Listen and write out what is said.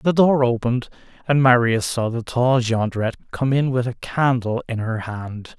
The door opened, and Marius saw the tall Jondrette come in with a candle in her hand.